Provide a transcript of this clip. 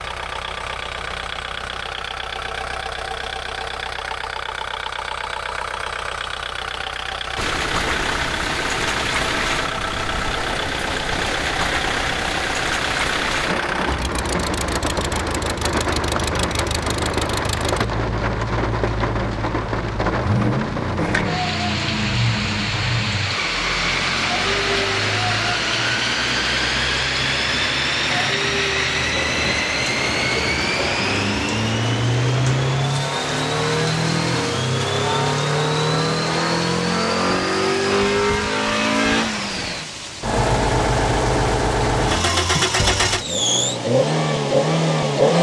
(no speech)